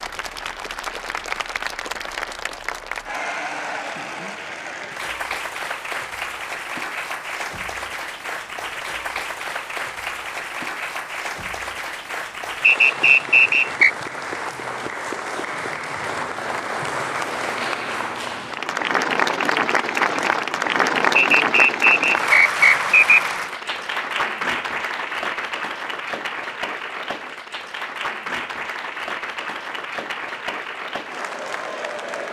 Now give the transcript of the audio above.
(no speech)